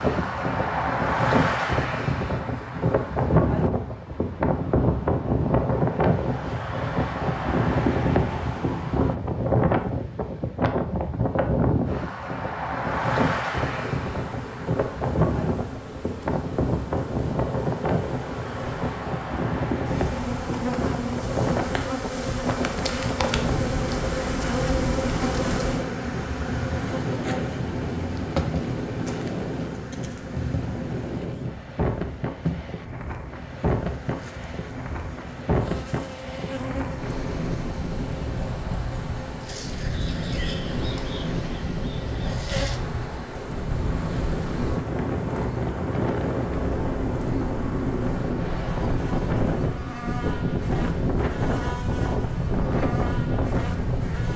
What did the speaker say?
(no speech)